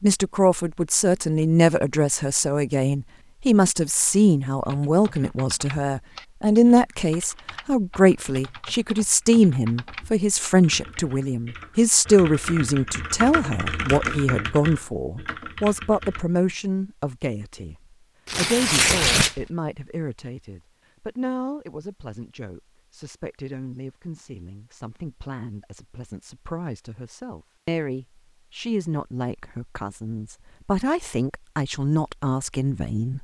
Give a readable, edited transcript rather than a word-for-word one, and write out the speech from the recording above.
Mr. Crawford would certainly never address her so again. He must have seen how unwelcome it was to her, and in that case, how gratefully she could esteem him for his friendship to William. His still refusing to tell her what he had gone for was but the promotion of gaiety. A day before it might have irritated, but now it was a pleasant joke, suspected only of concealing something planned as a pleasant surprise to herself. Mary, she is not like her cousins, but I think I shall not ask in vain.